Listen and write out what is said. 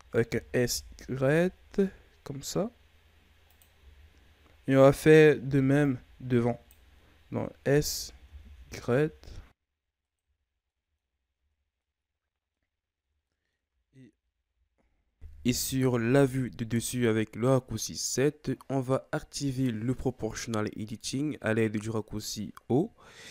avec un S Y, comme ça. Et on va faire de même devant. Donc S, Y. Et sur la vue de dessus avec le raccourci 7, on va activer le Proportional Editing à l'aide du raccourci O.